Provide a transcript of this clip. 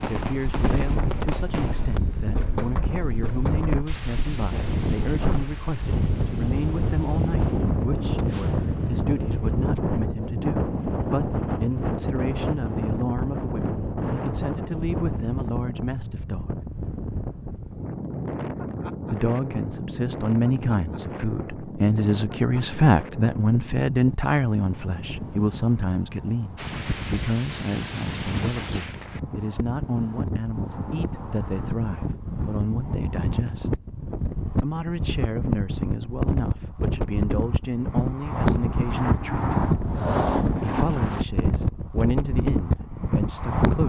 Their fears prevailed to such an extent that, when a carrier whom they knew was passing by, they urgently requested him to remain with them all night, which, however, his duties would not permit him to do; but, in consideration of the alarm of the women, he consented to leave with them a large mastiff dog. The dog can subsist on many kinds of food, and it is a curious fact that when fed entirely on flesh he will sometimes get lean, because, as has been well observed, it is not on what animals eat that they thrive, but on what they digest. A moderate share of nursing is well enough, but should be indulged in only as an occasional treat. He followed the chaise, went into the inn, and stuck close